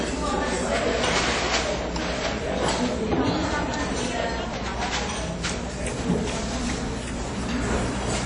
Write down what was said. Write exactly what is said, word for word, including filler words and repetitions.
(no speech)